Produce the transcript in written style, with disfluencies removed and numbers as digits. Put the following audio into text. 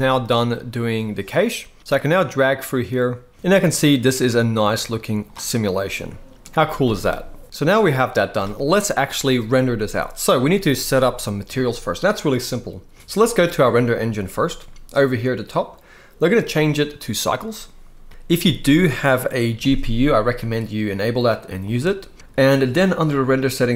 Now done doing the cache. So I can now drag through here and I can see this is a nice looking simulation. How cool is that? So now we have that done. Let's actually render this out. So we need to set up some materials first. That's really simple. So let's go to our render engine first. Over here at the top, we're going to change it to cycles. If you do have a GPU, I recommend you enable that and use it. And then under the render settings,